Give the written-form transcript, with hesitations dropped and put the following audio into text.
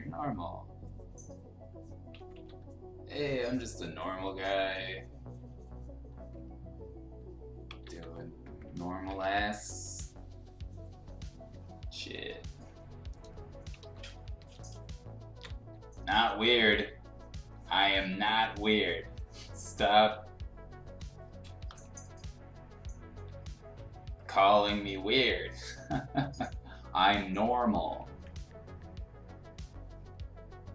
Normal. Hey, I'm just a normal guy. Doing normal ass shit. Not weird. I am not weird. Stop calling me weird. I'm normal.